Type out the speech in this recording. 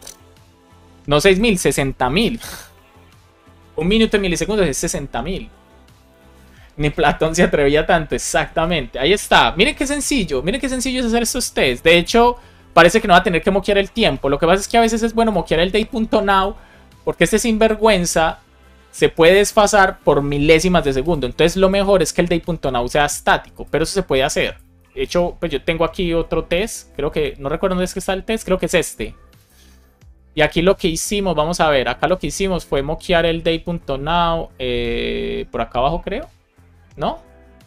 No 6.000, 60.000. 1 minuto en milisegundos es 60.000. Ni Platón se atrevía tanto, exactamente. Ahí está. Miren qué sencillo es hacer estos tests. De hecho, parece que no va a tener que moquear el tiempo. Lo que pasa es que a veces es bueno moquear el day.now, porque este sinvergüenza se puede desfasar por milésimas de segundo. Entonces lo mejor es que el day.now sea estático, pero eso se puede hacer. De hecho, pues yo tengo aquí otro test. Creo que, no recuerdo dónde es que está el test, creo que es este. Y aquí lo que hicimos, vamos a ver, acá lo que hicimos fue moquear el day.now por acá abajo, creo. ¿No?